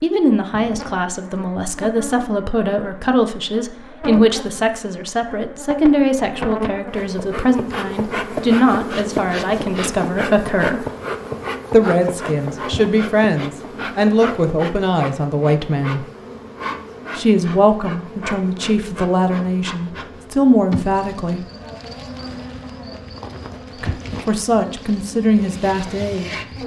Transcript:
Even in the highest class of the mollusca, the cephalopoda or cuttlefishes, in which the sexes are separate, secondary sexual characters of the present kind do not, as far as I can discover, occur. The redskins should be friends and look with open eyes on the white man. She is welcome, returned the chief of the latter nation, still more emphatically. For such, considering his vast age,